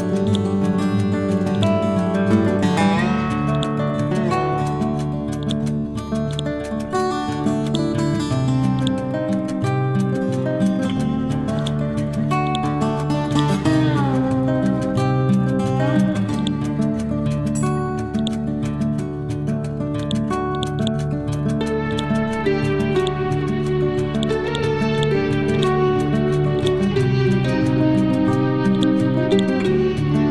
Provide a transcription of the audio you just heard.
(no speech)